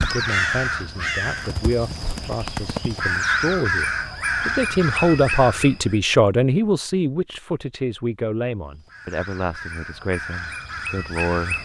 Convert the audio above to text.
Good man fancies, no doubt, but we are fast asleep in the stall here. But let him hold up our feet to be shod, and he will see which foot it is we go lame on. But everlastingly disgrace him. Good Lord.